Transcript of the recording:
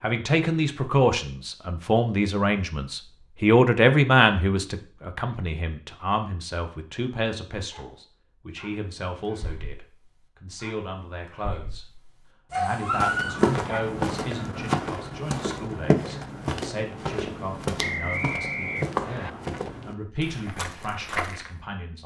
Having taken these precautions and formed these arrangements, he ordered every man who was to accompany him to arm himself with 2 pairs of pistols, which he himself also did, concealed under their clothes, and added that it was good to go as his and Chichikov's joint school days, and said Chichikov would be known as the Emperor, and repeatedly been thrashed by his companions